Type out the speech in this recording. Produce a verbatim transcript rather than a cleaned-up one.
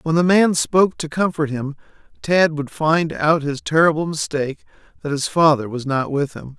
When the man spoke to comfort him, Tad would find out his terrible mistake, that his father was not with him.